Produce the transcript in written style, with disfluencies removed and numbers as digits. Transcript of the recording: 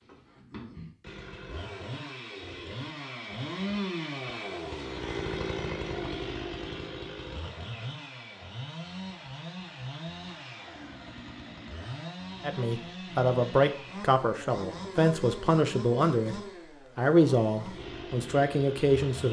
At me out of a bright copper shovel. Fence was punishable under it. I resolved, on striking occasions to